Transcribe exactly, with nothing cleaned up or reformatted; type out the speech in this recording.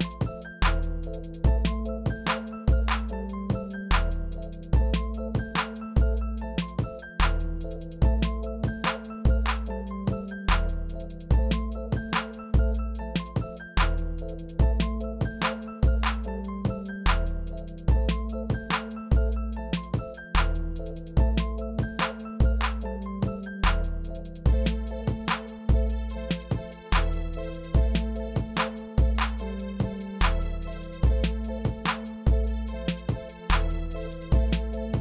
(no speech)